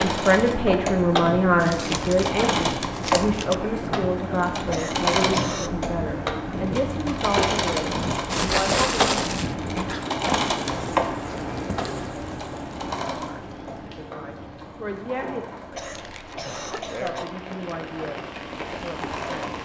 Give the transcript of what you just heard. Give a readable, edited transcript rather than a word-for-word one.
His friend and patron, Romani Hannes, was very anxious that he should open a school to Glassblaze so that he could serve him better, and this he resolved to do. For his ideas.